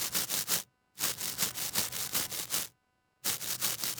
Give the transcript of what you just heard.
(no speech)